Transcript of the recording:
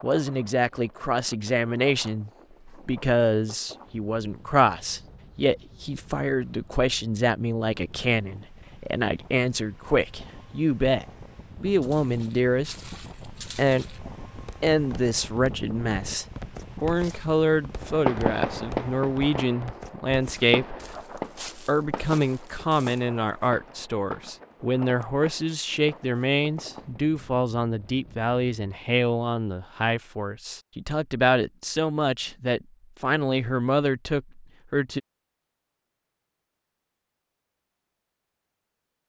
wasn't exactly cross-examination because he wasn't cross. Yet he fired the questions at me like a cannon, and I answered quick. You bet. Be a woman, dearest, and end this wretched mess. Foreign-colored photographs of Norwegian landscape are becoming common in our art stores. When their horses shake their manes, dew falls on the deep valleys and hail on the high forests. She talked about it so much that finally her mother took her to